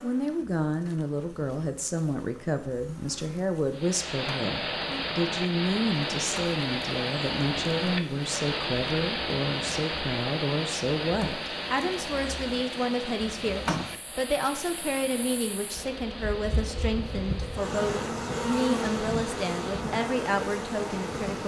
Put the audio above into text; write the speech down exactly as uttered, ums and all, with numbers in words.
When they were gone and the little girl had somewhat recovered, Mister Harewood whispered her, "Did you mean to say, my dear, that my children were so clever, or so proud, or so what?" Adam's words relieved one of Hetty's fears, but they also carried a meaning which sickened her with a strengthened foreboding. The umbrella stand with every outward token of critical